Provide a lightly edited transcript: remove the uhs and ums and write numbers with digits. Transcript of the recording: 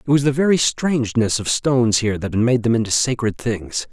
It was the very strangeness of stones here that had made them into sacred things.